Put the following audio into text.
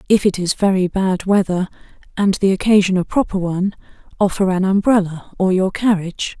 If it is very bad weather, and the occasion a proper one, offer an umbrella or your carriage.